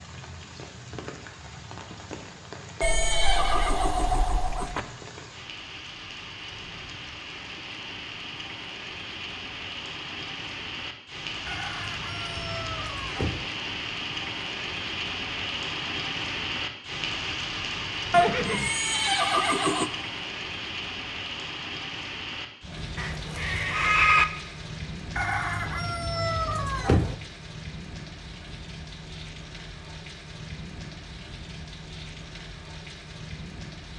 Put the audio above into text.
(no speech)